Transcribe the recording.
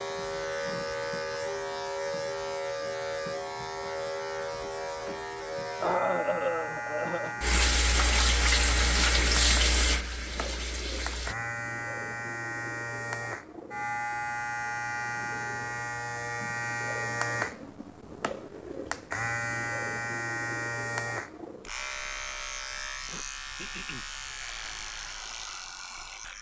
(no speech)